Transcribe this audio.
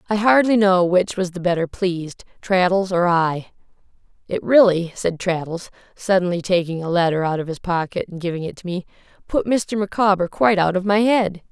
I hardly know which was the better pleased, Traddles or I. "It really," said Traddles, suddenly taking a letter out of his pocket and giving it to me, "put Mr. Micawber quite out of my head.